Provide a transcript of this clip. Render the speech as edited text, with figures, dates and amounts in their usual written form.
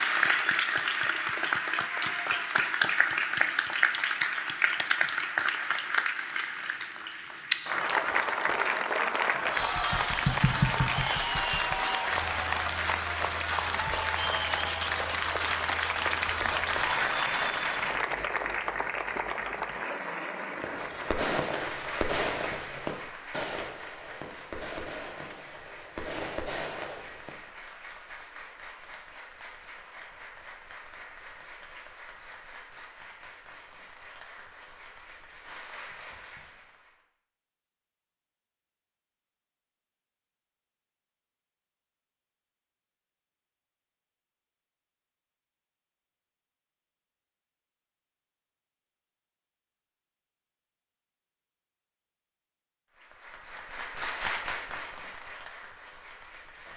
(no speech)